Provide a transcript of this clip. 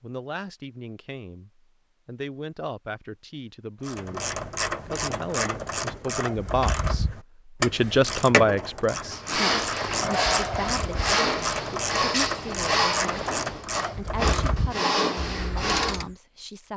When the last evening came, and they went up after tea to the Blue Room, Cousin Helen was opening a box, which had just come by express. And she was badly frightened. It must be her old nurse, and as she cuddled along in her mother's arms, she sighed.